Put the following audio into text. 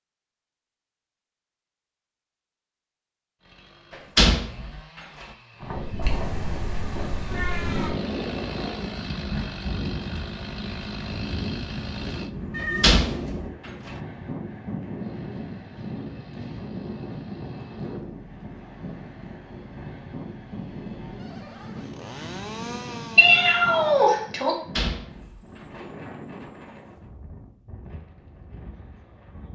Don't